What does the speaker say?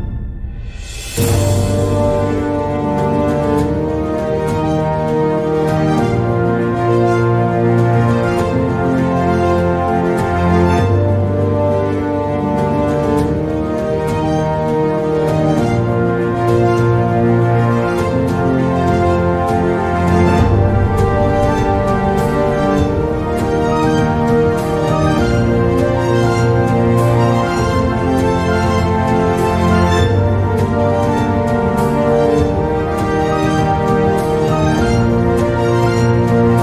(no speech)